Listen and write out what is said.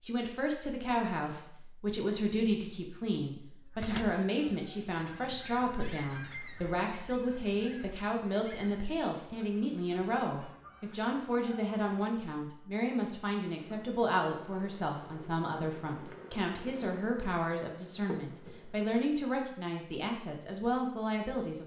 She went first to the cow house, which it was her duty to keep clean, but to her amazement she found fresh straw put down, the racks filled with hay, the cows milked, and the pails standing neatly in a row. If John forges ahead on one count, Mary must find an acceptable outlet for herself on some other front. Count his or her powers of discernment by learning to recognize the assets as well as the liabilities of